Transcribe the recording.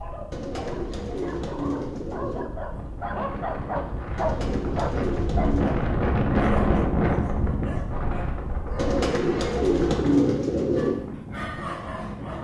(no speech)